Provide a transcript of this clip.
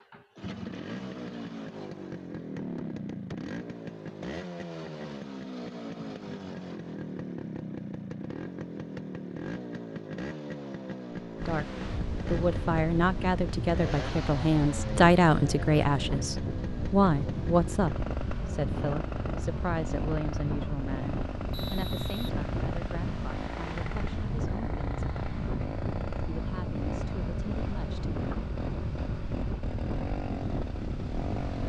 Dark. The wood fire, not gathered together by careful hands, died out into gray ashes. "Why? What's up?" said Philip, surprised at William's unusual manner, and at the same time rather gratified by a reflection of his own feelings about him. He would happiness to have attended much to him.